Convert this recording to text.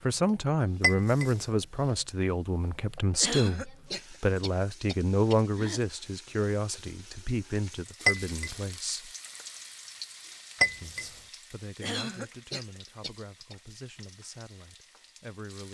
For some time, the remembrance of his promise to the old woman kept him still, but at last he could no longer resist his curiosity to peep into the forbidden place. But they could not yet determine the topographical position of the satellite. Every